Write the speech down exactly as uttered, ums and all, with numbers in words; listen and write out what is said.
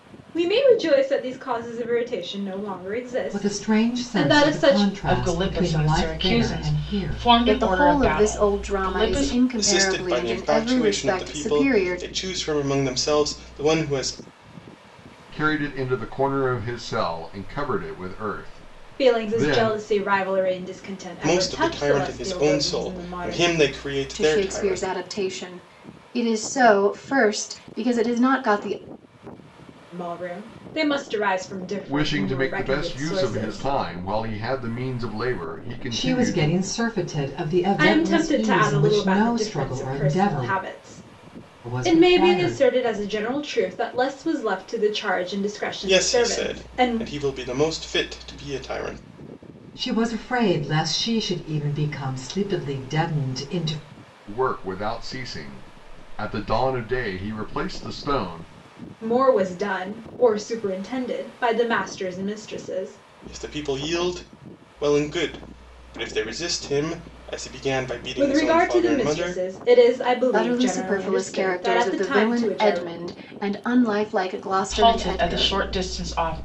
We may rejoice that these causes of irritation no longer exist. With a strange sense and that of, the contrast of Gylippus on Syracusans formed an order of battle. The whole of this old drama Gylippus is incomparably and in every respect superior. They choose from among themselves the one who has carried it into the corner of his cell and covered it with earth. Feelings as then, jealousy, rivalry, and discontent most of the tyrant of his own soul, and him they create to their Shakespeare's tyrant. Adaptation. It is so, first, because it has not got the ballroom. They must arise from different. Wishing to make the best use sources. Of his time while he had the means of labor, he continued. She was getting surfeited of the evidence ease in which no struggle or endeavor habits. It may be asserted as a general truth that less was left to the charge and discretion yes, of the servant. Yes, he said, and, and he will be the most fit to be a tyrant. She was afraid lest she should even become sleepily deadened into work without ceasing. At the dawn of day he replaced the stone. More was done, or superintended, by the masters and mistresses. If the people yield, well and good. But if they resist him, as he began by beating With his own father and mother... With regard to the mistresses, it is, I believe, utterly superfluous characters of the villain Edmund, and unlifelike Gloucester and Edgar. Halted at a short distance off